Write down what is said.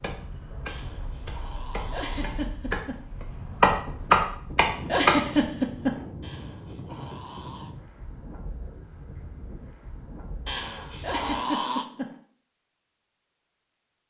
(no speech)